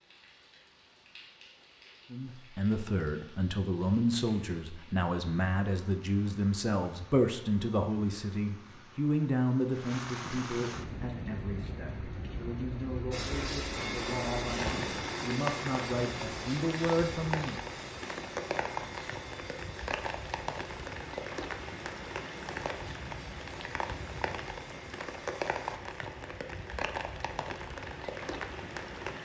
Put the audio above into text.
and the third, until the Roman soldiers, now as mad as the Jews themselves, burst into the holy city, hewing down the defenseless people at every step. There will be no rotation of the law on it. You must not write a single word from me.